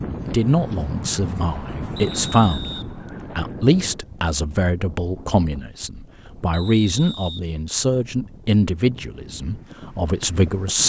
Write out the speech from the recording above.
did not long survive its founder, at least as a veritable communism, by reason of the insurgent individualism of its vigorous